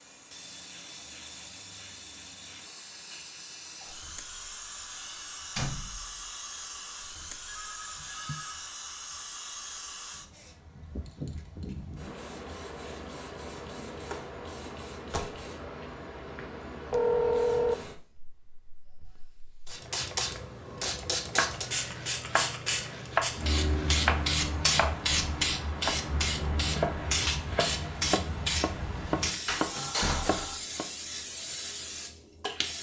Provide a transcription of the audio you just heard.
(no speech)